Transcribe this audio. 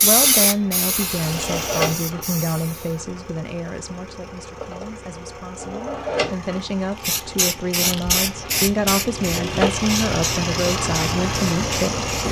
Well done, now begin, said Fonzie, looking down on the faces with an air as much like Mr. Collins as was possible, and finishing up with 2 or 3 little nods. Dean got off his mare and, fastening her up by the roadside, went to meet Phil.